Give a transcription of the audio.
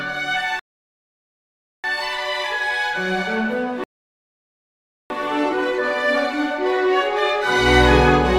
(no speech)